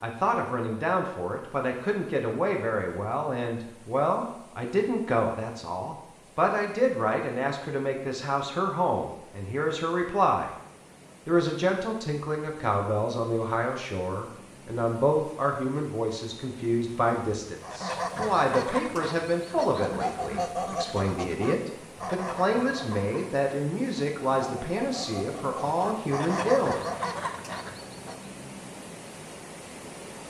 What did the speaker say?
I thought of running down for it, but I couldn't get away very well, and, well, I didn't go, that's all. But I did write and ask her to make this house her home, and here is her reply. There is a gentle tinkling of cowbells on the Ohio shore, and on both are human voices confused by distance. Why, the papers have been full of it lately, explained the idiot. The claim is made that in music lies the panacea for all human ills.